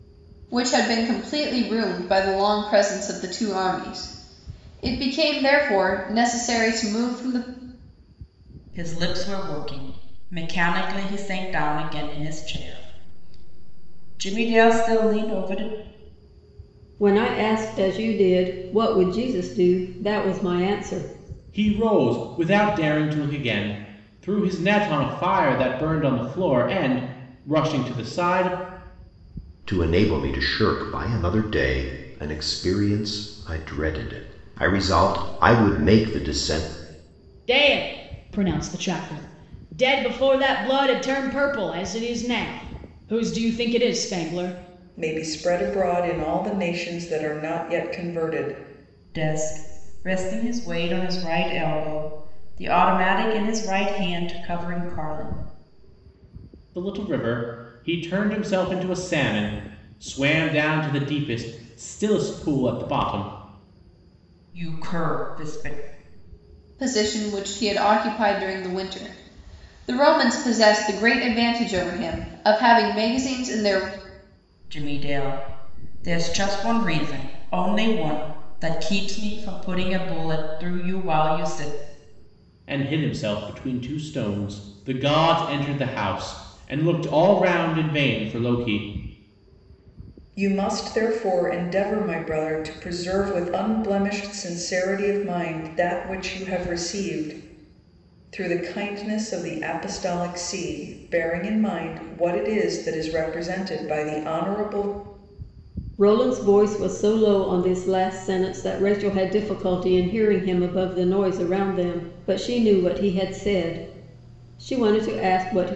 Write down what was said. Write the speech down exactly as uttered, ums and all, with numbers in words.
which had been completely ruined by the long presence of the two armies. It became, therefore, necessary to move from the... His lips were working. Mechanically, he sank down again in his chair. Jimmie Dale still leaned over the... When I asked, as you did, what would Jesus do, that was my answer. He rose, without daring to look again, threw his net on a fire that burned on the floor, and, rushing to the side... To enable me to shirk by another day an experience I dreaded, I resolved I would make the descent. Dead, pronounced the chaplain. Dead before that blood had turned purple as it is now. Whose do you think it is, Spangler? May be spread abroad in all the nations that are not yet converted. Desk, resting his weight on his right elbow, the automatic in his right hand covering Carlin. The little river, he turned himself into a salmon, swam down to the deepest, stillest pool at the bottom. You cur, Vespid. Position which he had occupied during the winter. The Romans possessed the great advantage over him of having magazines in their... Jimmie Dale, there's just one reason, only one, that keeps me from putting a bullet through you while you sit. And hid himself between two stones. The gods entered the house, and looked all round in vain for Loki. You must therefore endeavor, my brother, to preserve with unblemished sincerity of mind that which you have received, through the kindness of the apostolic see, bearing in mind what it is that is represented by the honorable... Roland's voice was so low on this last sentence that Rachel had difficulty in hearing him above the noise around them, but she knew what he had said. She wanted to ask what